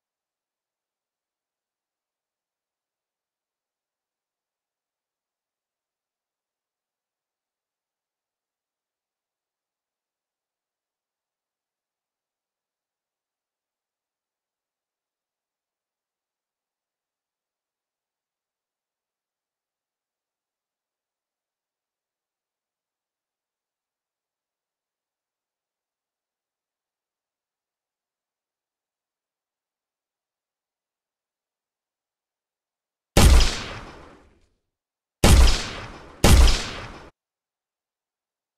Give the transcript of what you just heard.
(no speech)